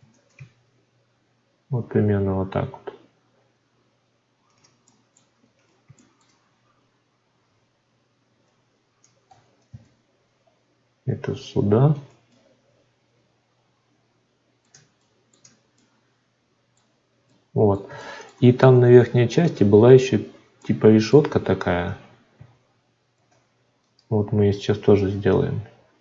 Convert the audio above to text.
Вот примерно вот так вот. Это сюда. Вот. И там на верхней части была еще типа решетка такая. Вот мы ее сейчас тоже сделаем.